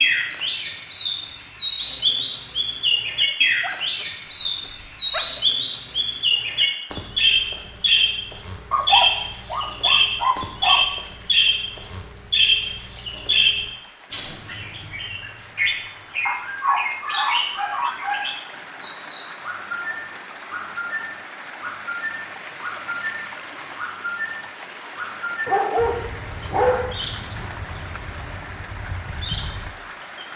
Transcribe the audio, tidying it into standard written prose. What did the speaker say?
(no speech)